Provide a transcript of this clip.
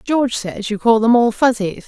George says you call them all fuzzies.